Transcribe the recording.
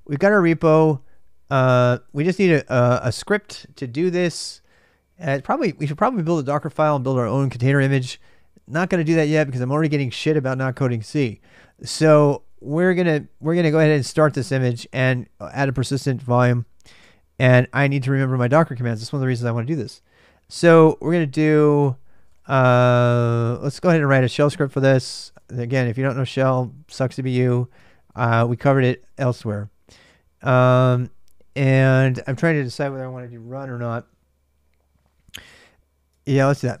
we've got our repo. We just need a script to do this. We should probably build a Docker file and build our own container image. Not going to do that yet because I'm already getting shit about not coding C. So we're gonna go ahead and start this image and add a persistent volume. And I need to remember my Docker commands. That's one of the reasons I want to do this. So we're going to do, let's go ahead and write a shell script for this. Again, if you don't know shell, sucks to be you. We covered it elsewhere. And I'm trying to decide whether I want to do run or not. Yeah, let's do that.